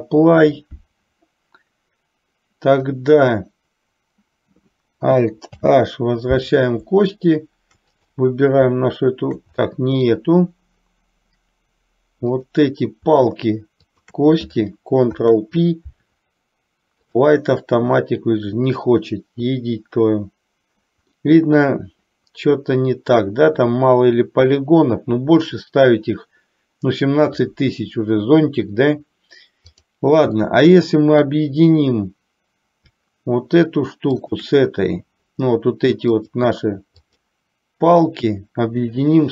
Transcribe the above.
apply. Тогда Alt-H, возвращаем кости. Выбираем нашу эту, так, не эту. Вот эти палки, кости, Ctrl-P. White Automatic не хочет. Едить-то. Видно, что-то не так, да, там мало или полигонов, но больше ставить их, ну, 17 тысяч уже зонтик, да. Ладно, а если мы объединим вот эту штуку с этой, ну, вот эти вот наши палки, объединим